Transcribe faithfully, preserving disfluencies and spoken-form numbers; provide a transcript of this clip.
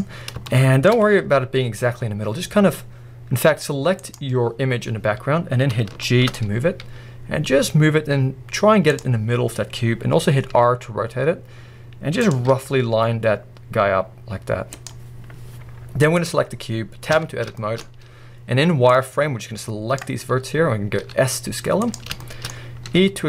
And don't worry about it being exactly in the middle. Just kind of, in fact, select your image in the background and then hit G to move it. And just move it and try and get it in the middle of that cube, and also hit R to rotate it. And just roughly line that guy up like that. Then we're going to select the cube, tab into edit mode. And in wireframe, we're just going to select these verts here. And we can go S to scale them, E to